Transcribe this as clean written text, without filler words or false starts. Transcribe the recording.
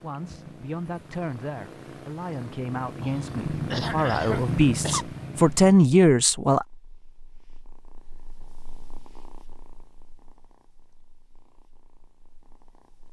Once, beyond that turn there, a lion came out against me, a pharaoh of beasts. For 10 years, while